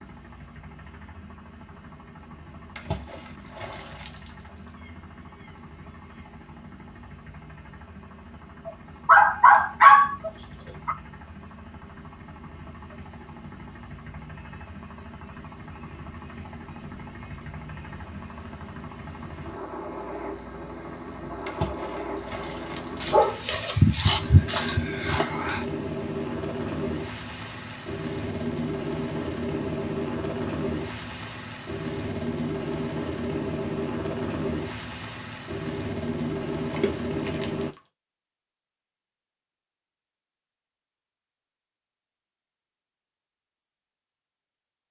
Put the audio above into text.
(no speech)